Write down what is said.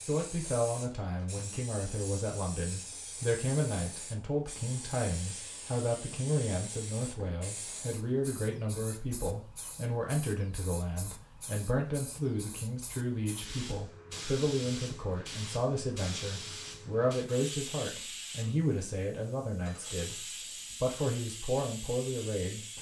So it befell on the time when King Arthur was at London, there came a knight, and told the king tidings, how that the King Rience of North Wales had reared a great number of people, and were entered into the land, and burnt and slew the king's true liege people, privily into the court, and saw this adventure, whereof it raised his heart, and he would essay it as other knights did. But for he was poor and poorly arrayed,